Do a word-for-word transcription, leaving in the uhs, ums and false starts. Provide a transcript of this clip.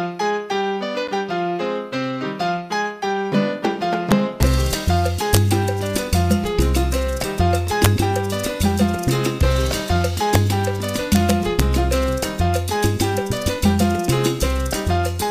(no speech)